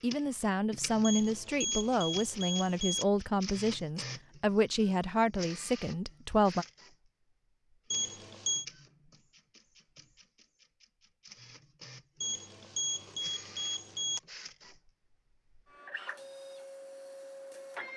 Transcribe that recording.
Even the sound of someone in the street below whistling one of his old compositions, of which he had heartily sickened 12 months.